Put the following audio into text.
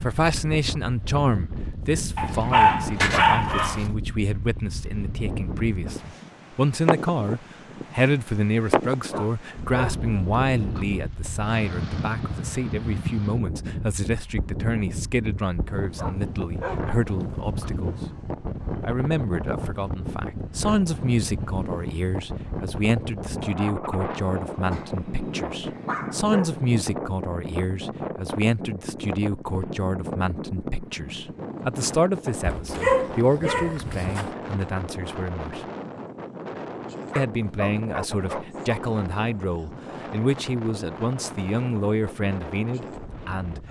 For fascination and charm, this far exceeded the banquet scene which we had witnessed in the taking previous. Once in the car, headed for the nearest drugstore, grasping wildly at the side or at the back of the seat every few moments as the district attorney skidded round curves and literally hurdled obstacles. I remembered a forgotten fact. Sounds of music caught our ears as we entered the studio courtyard of Manton Pictures. Sounds of music caught our ears as we entered the studio courtyard of Manton Pictures. At the start of this episode, the orchestra was playing and the dancers were immersed. He had been playing a sort of Jekyll and Hyde role, in which he was at once the young lawyer friend of Enid and